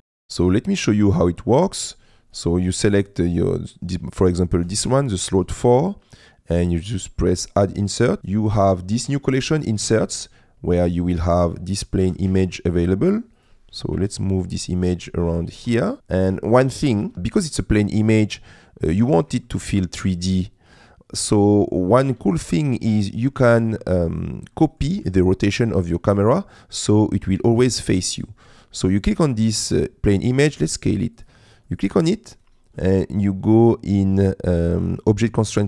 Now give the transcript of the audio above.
So let me show you how it works. So you select for example, this one, the slot 4, and you just press add insert. You have this new collection inserts where you will have this plain image available. So let's move this image around here. And one thing, because it's a plain image, you want it to feel 3D. So one cool thing is you can copy the rotation of your camera so it will always face you. So you click on this plain image, let's scale it. You click on it and you go in object constraint